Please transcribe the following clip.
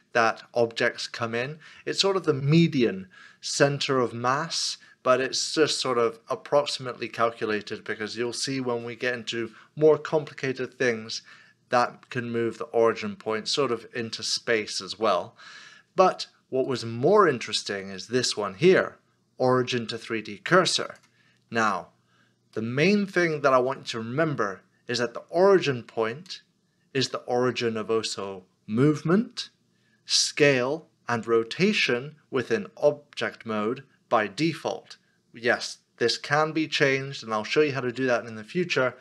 that objects come in. It's sort of the median center of mass, but it's just sort of approximately calculated, because you'll see when we get into more complicated things that can move the origin point sort of into space as well. But what was more interesting is this one here, origin to 3D cursor. Now, the main thing that I want you to remember is that the origin point is the origin of also movement, scale, and rotation within object mode by default. Yes, this can be changed, and I'll show you how to do that in the future,